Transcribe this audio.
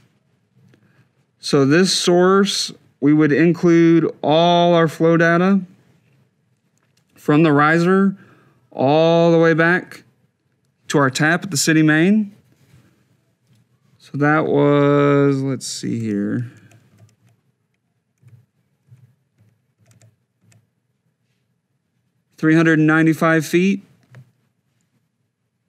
So this source, we would include all our flow data from the riser all the way back to our tap at the city main. So that was, let's see here. $395 feet.